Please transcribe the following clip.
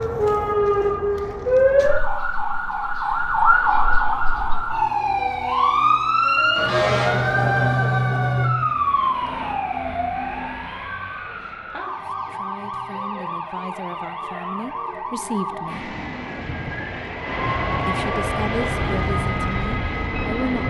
Advisor of our family received me. If she discovers your visit to me, I will not